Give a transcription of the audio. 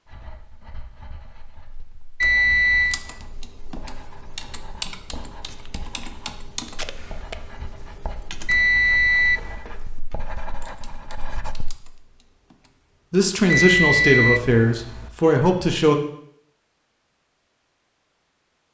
This transitional state of affairs, for I hope to show